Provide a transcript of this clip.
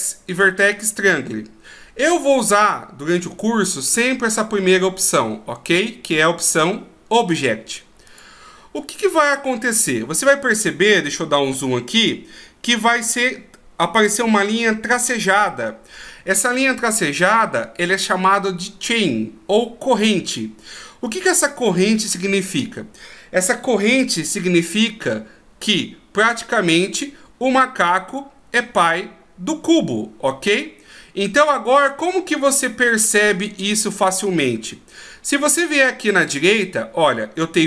e Vertex Triangle. Eu vou usar durante o curso sempre essa primeira opção, ok? Que é a opção Object. O que vai acontecer? Você vai perceber, deixa eu dar um zoom aqui, que vai aparecer uma linha tracejada. Essa linha tracejada ela é chamada de chain, ou corrente. O que essa corrente significa? Essa corrente significa que praticamente o macaco é pai do cubo, ok? Então agora, como que você percebe isso facilmente? Se você vier aqui na direita, olha, eu tenho